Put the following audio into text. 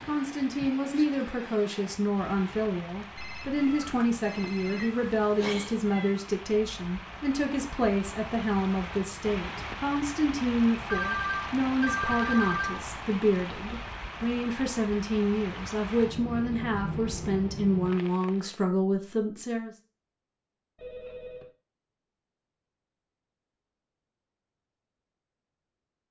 Constantine was neither precocious nor unfilial, but in his 22nd year he rebelled against his mother's dictation and took his place at the helm of the state. Constantine IV, known as Pogonatus the Bearded, reigned for 17 years, of which more than half were spent in one long struggle with the Saracens.